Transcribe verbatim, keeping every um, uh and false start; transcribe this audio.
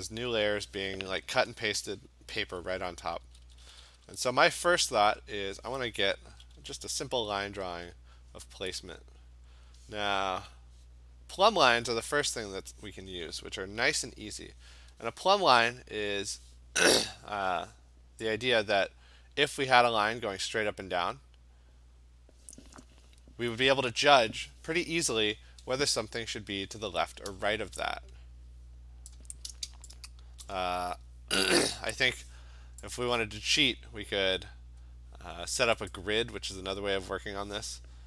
new layers being like cut and pasted paper right on top. And so my first thought is I want to get just a simple line drawing of placement. Now, plumb lines are the first thing that we can use, which are nice and easy. And a plumb line is uh, the idea that if we had a line going straight up and down, we would be able to judge pretty easily whether something should be to the left or right of that. Uh, I think if we wanted to cheat, we could uh, set up a grid, which is another way of working on this.